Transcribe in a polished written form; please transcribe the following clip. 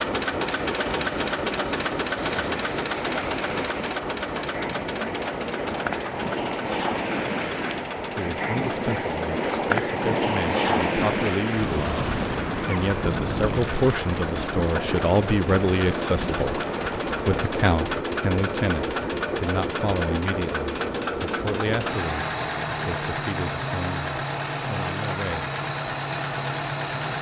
It is indispensable that the space at their command should be properly utilized, and yet that the several portions of the store should all be readily accessible. With the count and lieutenant did not follow immediately, but shortly afterwards they proceeded when on their way